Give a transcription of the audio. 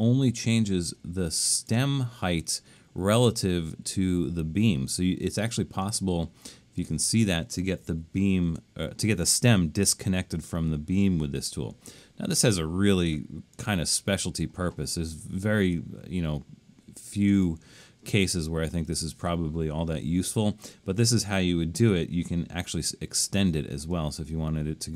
only changes the stem height relative to the beam. So it's actually possible, if you can see that, to get the beam, to get the stem disconnected from the beam with this tool. Now this has a really kind of specialty purpose. There's very, few cases where I think this is probably all that useful, but this is how you would do it. You can actually extend it as well. So if you wanted it to